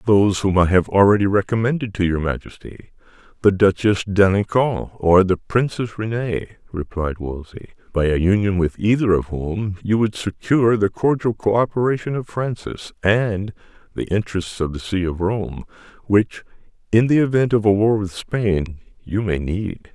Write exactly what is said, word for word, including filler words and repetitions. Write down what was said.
those whom I have already recommended to your Majesty, the Duchess d'Alencon or the Princess Renee, replied Wolsey, by a union with either of whom you would secure the cordial cooperation of Francis and the interests of the See of Rome, which, in the event of a war with Spain, you may need.